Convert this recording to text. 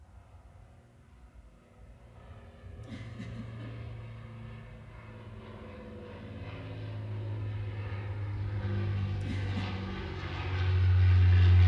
(no speech)